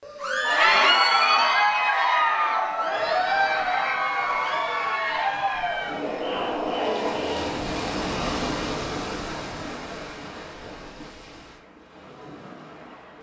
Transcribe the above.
(no speech)